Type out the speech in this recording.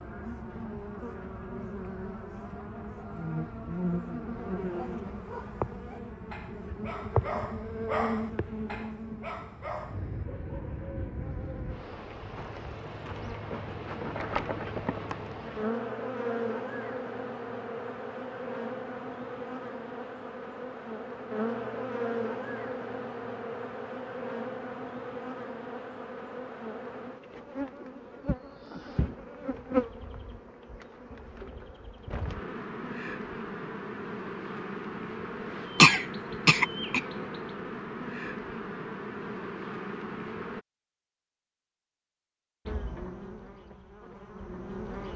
(no speech)